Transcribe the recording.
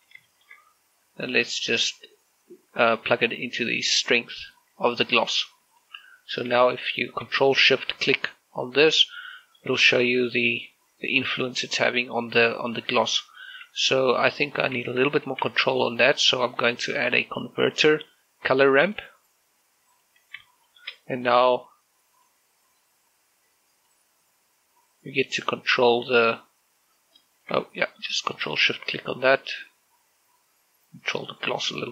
And let's just plug it into the strength of the gloss. So now if you Control-Shift-click on this, it'll show you the influence it's having on the gloss. So I think I need a little bit more control on that, so I'm going to add a converter color ramp. And now you get to control the, just Control-Shift-click on that, control the gloss a little